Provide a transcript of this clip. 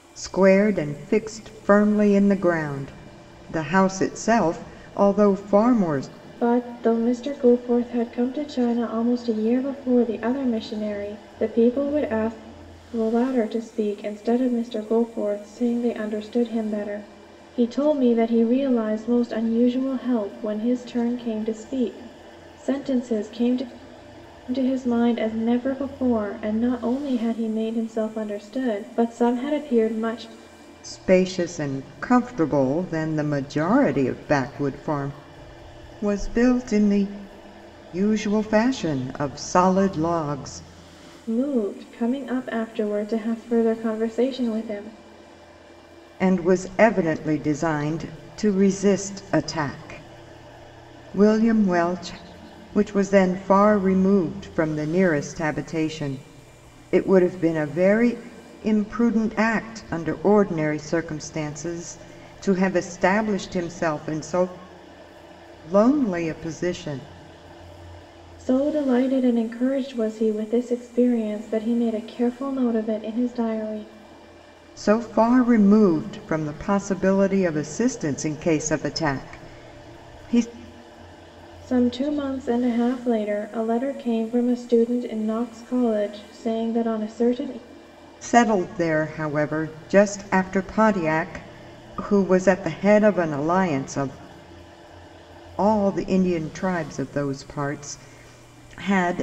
squared and fixed firmly in the ground. The house itself, although far more... But though Mr. Goforth had come to China almost a year before the other missionary, the people would ask the latter to speak instead of Mr. Goforth, saying they understood him better. He told me that he realized most unusual help when his turn came to speak. Sentences came to his mind as never before, and not only had he made himself understood, but some had appeared much spacious and comfortable than the majority of Backwood Farm was built in the usual fashion of solid logs. Moved, coming up afterward to have further conversation with him, and was evidently designed to resist attack. William Welch, which was then far removed from the nearest habitation, it would have been a very imprudent act under ordinary circumstances to have established himself in so lonely a position. So delighted and encouraged was he with this experience that he made a careful note of it in his diary. So far removed from the possibility of assistance in case of attack, Some 2.5 months later, a letter came from a student in Knox College saying that on a certain settled there, however, just after Pontiac, who was at the head of an alliance of all the Indian tribes of those parts, had